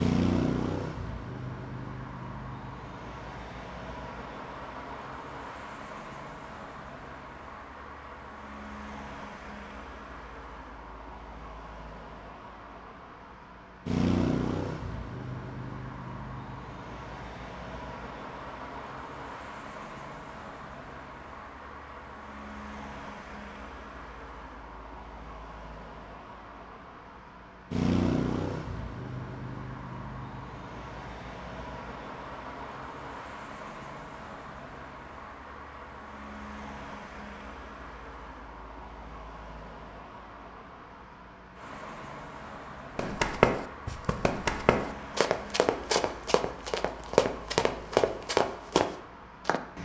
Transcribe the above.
(no speech)